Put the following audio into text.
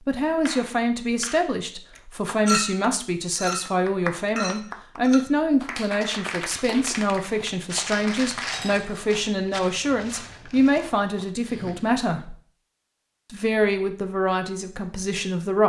But how is your fame to be established? For famous you must be to satisfy all your family, and with no inclination for expense, no affection for strangers, no profession and no assurance, you may find it a difficult matter. To vary with the varieties of composition of the